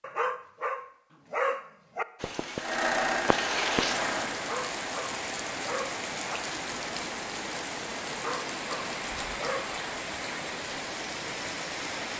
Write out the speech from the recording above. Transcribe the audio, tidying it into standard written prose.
(no speech)